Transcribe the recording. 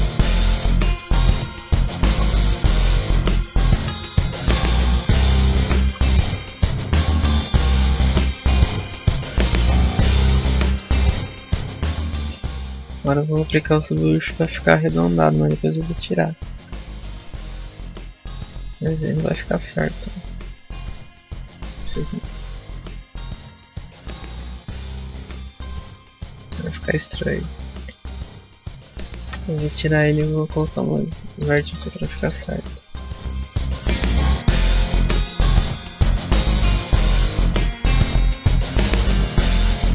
Agora eu vou aplicar o subluxo para ficar arredondado, mas depois eu vou tirar. Mas aí não vai ficar certo. Isso aqui. Vai ficar estranho. Eu vou tirar ele e vou colocar umas verticais para ficar certo.